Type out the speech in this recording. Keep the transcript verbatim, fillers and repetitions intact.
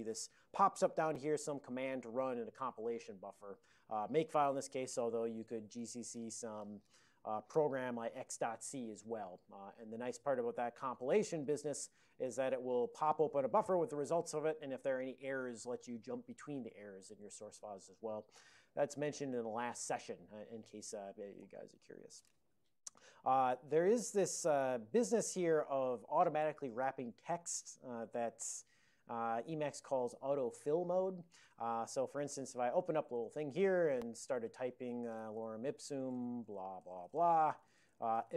This pops up down here, some command to run in a compilation buffer. Uh, makefile in this case, although you could G C C some uh, program like x dot c as well. Uh, and the nice part about that compilation business is that it will pop open a buffer with the results of it, and if there are any errors, let you jump between the errors in your source files as well. That's mentioned in the last session, uh, in case uh, you guys are curious. Uh, there is this uh, business here of automatically wrapping text uh, that's Uh, Emacs calls autofill mode. Uh, so for instance, if I open up a little thing here and started typing uh, lorem ipsum, blah, blah, blah, uh,